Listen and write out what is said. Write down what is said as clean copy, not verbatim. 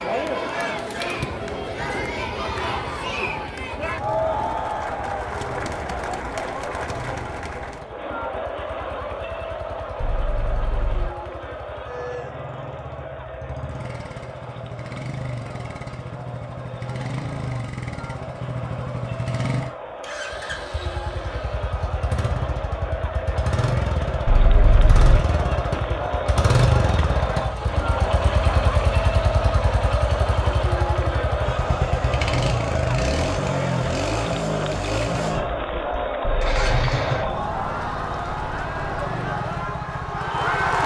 (no speech)